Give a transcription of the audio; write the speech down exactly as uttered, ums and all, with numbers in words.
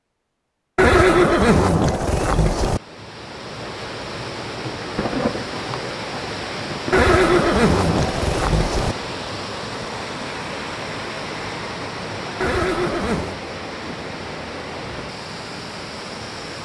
(no speech)